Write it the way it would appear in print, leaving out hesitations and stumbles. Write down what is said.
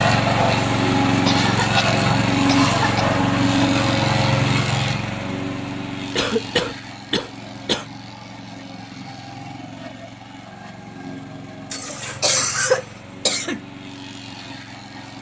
(no speech)